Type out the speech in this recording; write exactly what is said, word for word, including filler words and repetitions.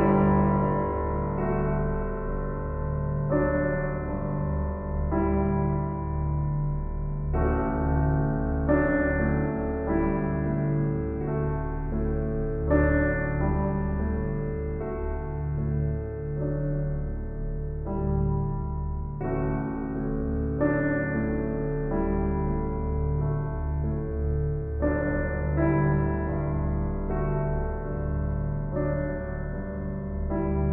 (no speech)